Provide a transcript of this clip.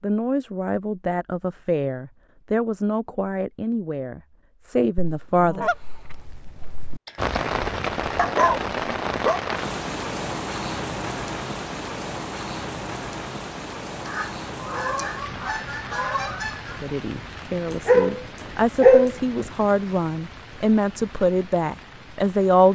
The noise rivaled that of a fair. There was no quiet anywhere, save in the farthest carelessly. I suppose he was hard run, and meant to put it back, as they all